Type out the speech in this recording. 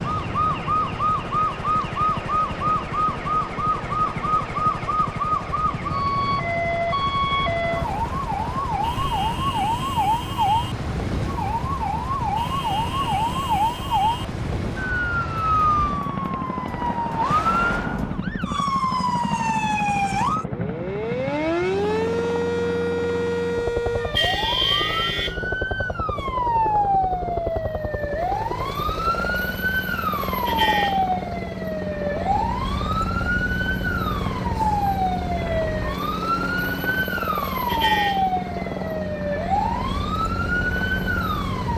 (no speech)